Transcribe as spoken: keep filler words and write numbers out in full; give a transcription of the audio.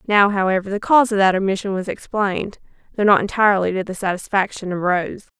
Now, however, the cause of that omission was explained, though not entirely to the satisfaction of Rose.